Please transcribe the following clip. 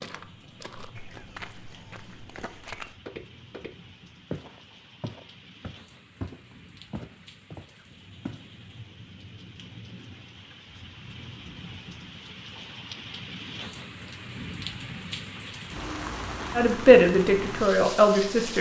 Had a bit of the dictatorial elder sister